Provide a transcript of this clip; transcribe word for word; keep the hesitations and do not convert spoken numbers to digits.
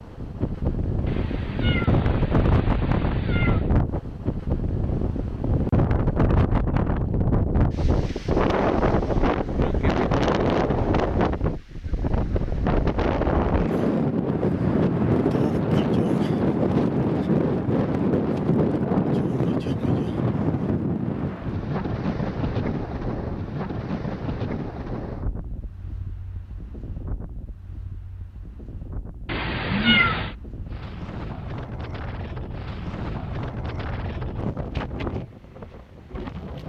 (no speech)